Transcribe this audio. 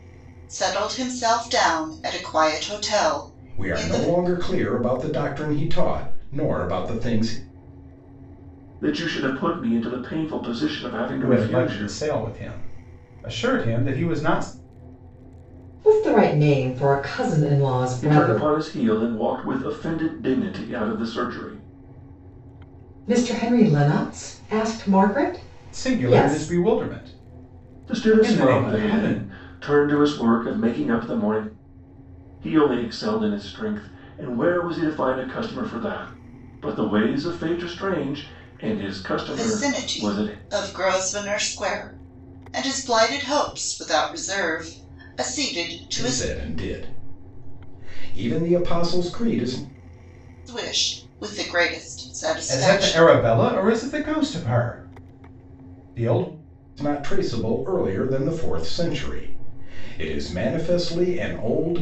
settled himself down at a quiet hotel. We are no longer clear about the doctrine he taught, nor about the things that you should have put me into the painful position of having to refuse. Who had led you to sail with him, assured him that he was not. What's the right name for a cousin-in-law's brother? He turned upon his heel and walked with offended dignity out of the surgery. Mr. Henry Lennox? Asked Margaret. Singular in his bewilderment. The student smiled at him and turned to his work of making up the morning. He only excelled in his strength, and where was he to find a customer for that? But the ways of fate are strange, and his customer vicinity was it of Grosvenor Square, and his blighted hopes, without reserve, acceded to his said and did. Even the Apostles' Creed is wish with the greatest satisfaction. Is that the Arabella, or is it the ghost of her? The old is not traceable earlier than the 4th century. It is manifestly an old